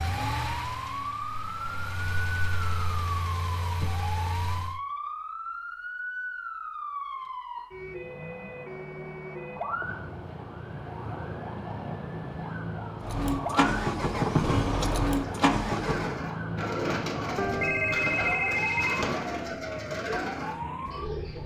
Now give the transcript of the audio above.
(no speech)